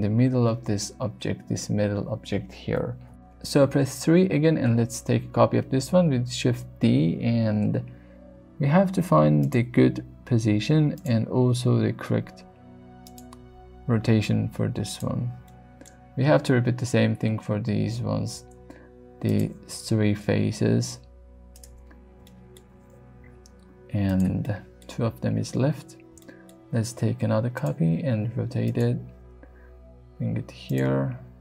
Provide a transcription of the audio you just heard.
the middle of this object, this middle object here. So press 3 again, and let's take a copy of this one with Shift D, and we have to find the good position and also the correct rotation for this one. We have to repeat the same thing for these ones, the 3 faces, and 2 of them is left. Let's take another copy and rotate it, bring it here,